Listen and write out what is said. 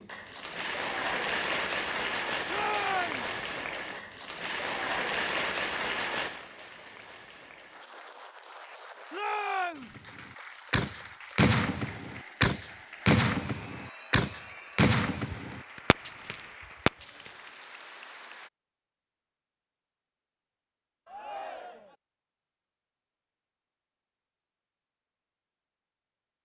(no speech)